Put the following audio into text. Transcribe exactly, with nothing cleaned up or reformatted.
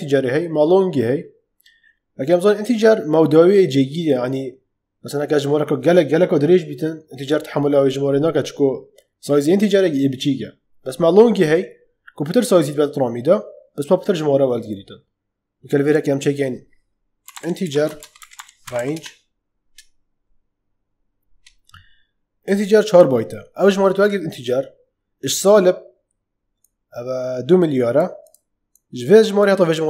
انتجاري هي مالونجي هي لكن مثلا انتجار مودوي جيد يعني مثلا كاجمورا كو جالك جالك ودريج بيتن انتجار تحمل او جمورينا كتشكو سايز انتجاري بتشيكا بس مالونجي هي كمبيوتر سايز بالتراميدا بس ما بترجم ورا والجريتن وكالفيرا كام تشيك يعني انتجار range انتجار چهار بايتا او جمورة واجد انتجار اش صالب ابا دو مليارة جفاز جمورة هطا في